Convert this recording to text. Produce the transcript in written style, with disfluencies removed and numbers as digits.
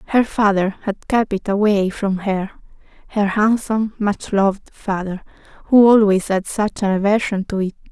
Her father had kept it away from her, her handsome, much-loved father, who always had such an aversion to it.